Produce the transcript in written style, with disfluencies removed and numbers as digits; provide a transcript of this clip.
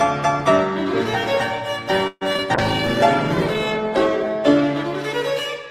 (no speech)